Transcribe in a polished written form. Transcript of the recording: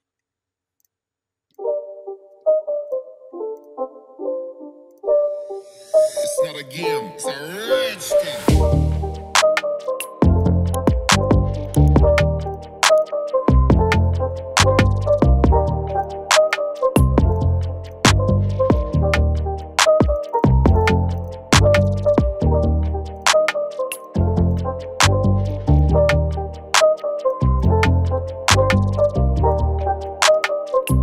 It's not a game, it's a rich thing.